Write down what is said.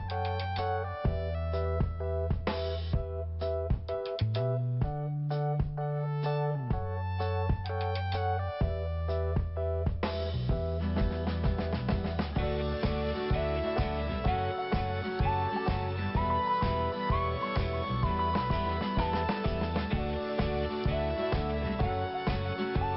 (no speech)